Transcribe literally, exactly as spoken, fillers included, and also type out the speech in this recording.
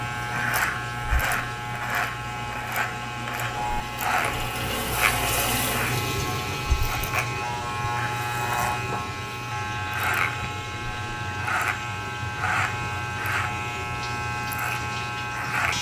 (no speech)